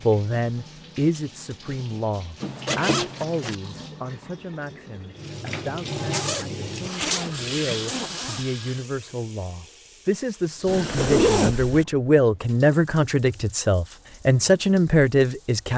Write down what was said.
For then is its supreme law. Act always on such a maxim as thou canst at the same time will to be a universal law. This is the sole condition under which a will can never contradict itself, and such an imperative is